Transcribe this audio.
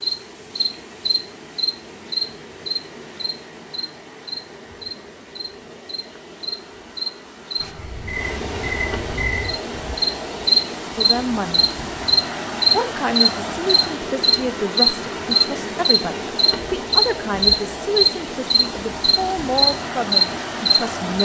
For them, money. One kind is the silly simplicity of the rustic who trusts everybody. The other kind is the silly simplicity of the tall moral clubman who trusts nobody.